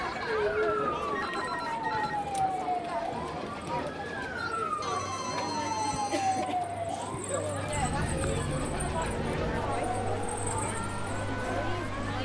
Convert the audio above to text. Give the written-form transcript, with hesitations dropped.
(no speech)